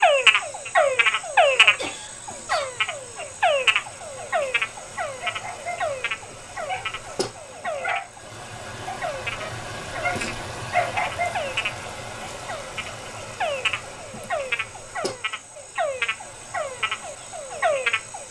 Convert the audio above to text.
(no speech)